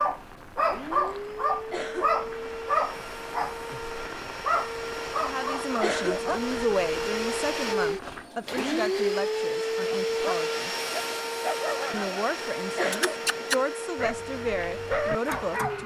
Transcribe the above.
How these emotions ooze away during the second month of introductory lectures on anthropology. In the war, for instance, George Sylvester Verret wrote a book to